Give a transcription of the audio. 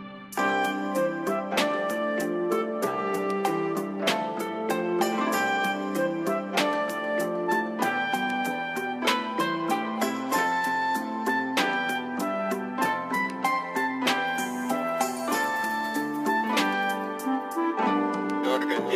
(no speech)